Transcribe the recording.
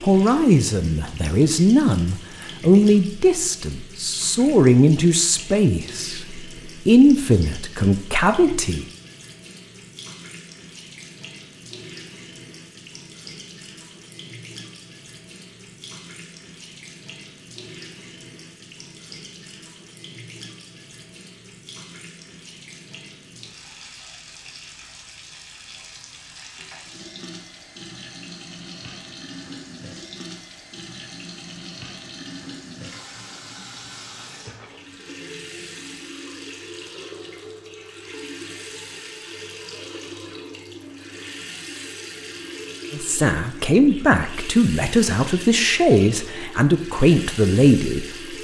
Horizon there is none, only distance soaring into space, infinite concavity. Saint came back to let us out of this chaise and acquaint the lady